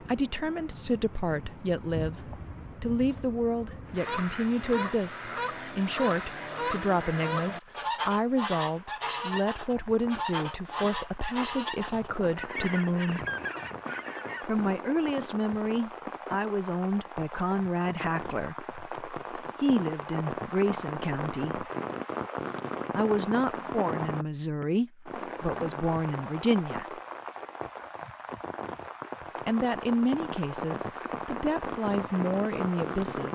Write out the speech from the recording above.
I determined to depart, yet live; to leave the world, yet continue to exist. In short, to drop enigmas, I resolved, let what would ensue, to force a passage, if I could, to the moon. From my earliest memory I was owned by Conrad Hackler. He lived in Grayson County. I was not born in Missouri, but was born in Virginia. And that in many cases the depth lies more in the abysses